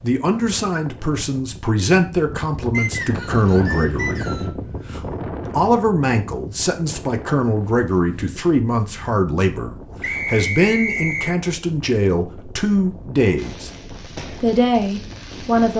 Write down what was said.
The undersigned persons present their compliments to Colonel Gregory. Oliver Mankell, sentenced by Colonel Gregory to 3 months' hard labor, has been in Canterstone Jail 2 days. The day, one of